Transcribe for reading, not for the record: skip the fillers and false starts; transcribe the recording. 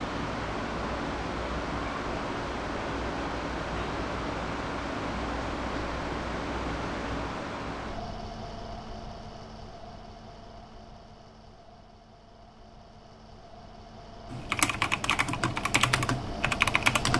(no speech)